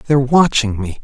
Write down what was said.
They're watching me.